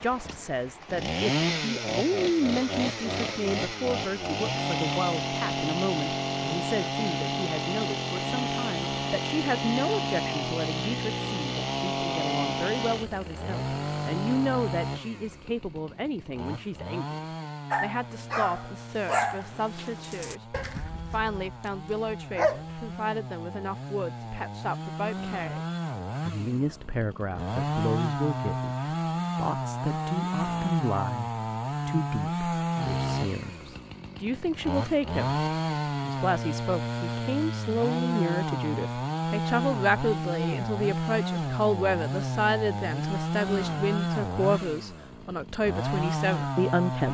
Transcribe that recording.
Jost says that if he only mentions Dietrich's name before her, she looks like a wild cat in a moment. And he says, too, that he has noticed for some time that she has no objection to letting Dietrich see that she can get along very well without his help. And you know that she is capable of anything when she's angry. They had to stop and search for a substitute. Finally found willow trees which provided them with enough wood to patch up the boat carriage. The convenient paragraph that blows were given. Thoughts that do often lie too deep for sailors. Do you think she will take him? As Blassie spoke, he came slowly nearer to Judith. They travelled rapidly until the approach of cold weather decided them to establish winter quarters on October 27th. The unkempt